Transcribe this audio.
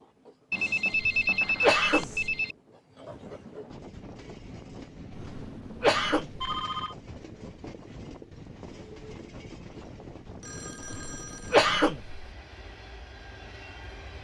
(no speech)